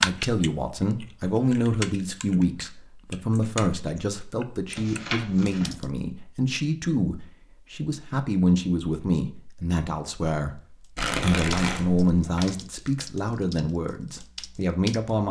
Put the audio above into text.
I tell you, Watson, I've only known her these few weeks, but from the first I just felt that she was made for me, and she too. She was happy when she was with me, and that I'll swear. And the light in a woman's eyes that speaks louder than words. We have made up our minds.